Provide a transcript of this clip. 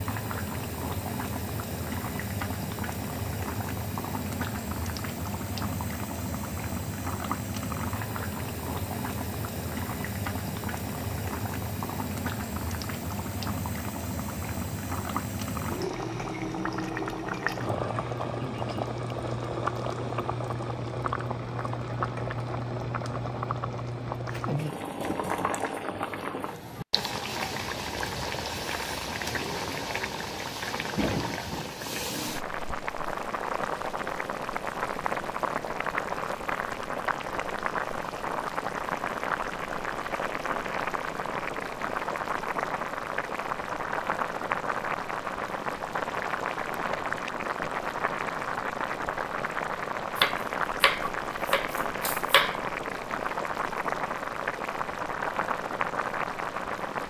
(no speech)